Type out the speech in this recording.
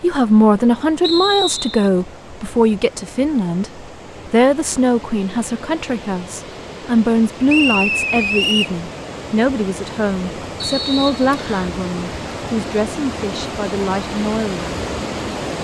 You have more than 100 miles to go before you get to Finland. There the Snow Queen has her country house and burns blue lights every evening. Nobody was at home except an old Lapland woman who was dressing fish by the light of an oil lamp.